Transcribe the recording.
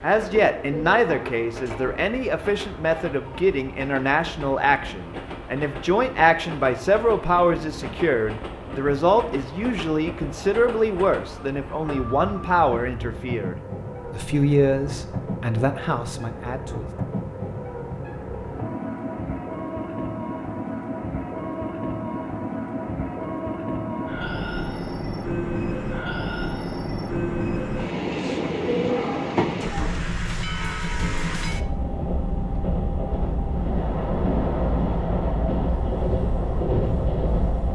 As yet, in neither case is there any efficient method of getting international action, and if joint action by several powers is secured, the result is usually considerably worse than if only one power interfered. A few years, and that house might add to it.